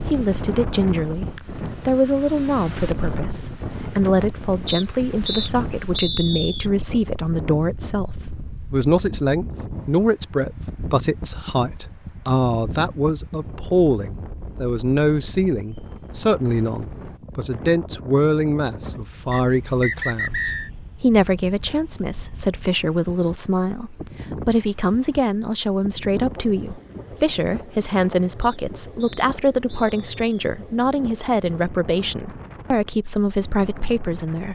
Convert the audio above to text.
He lifted it gingerly. There was a little knob for the purpose, and let it fall gently into the socket which had been made to receive it on the door itself. It was not its length, nor its breadth, but its height. Ah, that was appalling. There was no ceiling, certainly none, but a dense whirling mass of fiery-coloured clouds. "He never gave a chance, miss," said Fisher with a little smile. "But if he comes again, I'll show him straight up to you." Fisher, his hands in his pockets, looked after the departing stranger, nodding his head in reprobation. "Better keep some of his private papers in there.